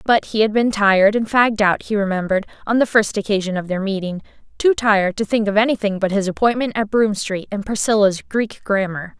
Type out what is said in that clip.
But he had been tired and fagged out, he remembered, on the first occasion of their meeting, too tired to think of anything but his appointment at Broome Street and Priscilla's Greek grammar.